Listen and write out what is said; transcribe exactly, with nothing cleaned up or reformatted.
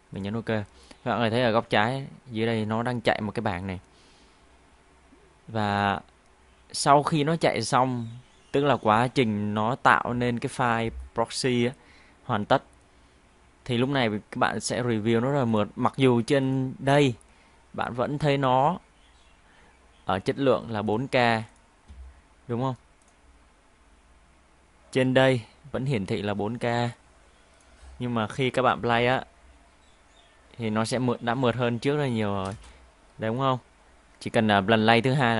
Mình nhấn OK. Các bạn có thể thấy ở góc trái dưới đây nó đang chạy một cái bảng này. Và sau khi nó chạy xong, tức là quá trình nó tạo nên cái file proxy á, hoàn tất, thì lúc này các bạn sẽ review nó rất là mượt. Mặc dù trên đây bạn vẫn thấy nó ở chất lượng là bốn K, đúng không? Trên đây vẫn hiển thị là bốn K, nhưng mà khi các bạn play á thì nó sẽ mượt, đã mượt hơn trước rất là nhiều rồi, đúng không? Chỉ cần là lần play thứ hai